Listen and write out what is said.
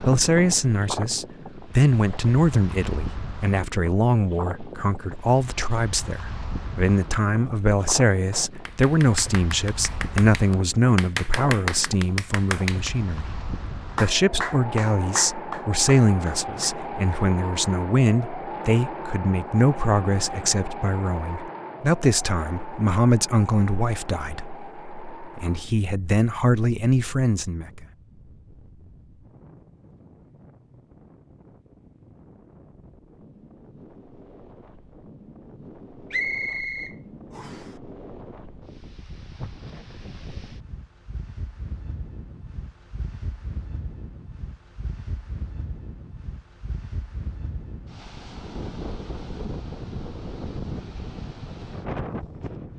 Belisarius and Narses then went to northern Italy, and after a long war, conquered all the tribes there. But in the time of Belisarius, there were no steamships, and nothing was known of the power of steam for moving machinery. The ships or galleys were sailing vessels, and when there was no wind, they could make no progress except by rowing. About this time, Muhammad's uncle and wife died, and he had then hardly any friends in Mecca.